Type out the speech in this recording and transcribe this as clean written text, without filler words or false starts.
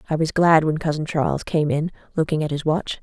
I was glad when Cousin Charles came in, looking at his watch.